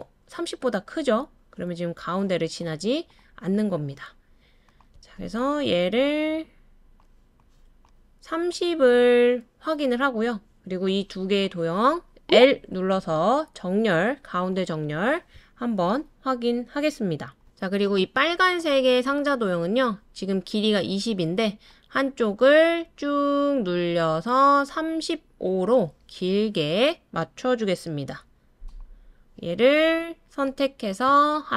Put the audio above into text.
30보다 크죠? 그러면 지금 가운데를 지나지 않는 겁니다. 자, 그래서 얘를 30을 확인을 하고요. 그리고 이 두 개의 도형 L 눌러서 정렬, 가운데 정렬 한번 확인하겠습니다. 자, 그리고 이 빨간색의 상자 도형은요. 지금 길이가 20인데 한쪽을 쭉 눌려서 35로 길게 맞춰주겠습니다. 얘를 선택해서